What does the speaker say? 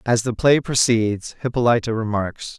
As the play proceeds, Hippolyta remarks,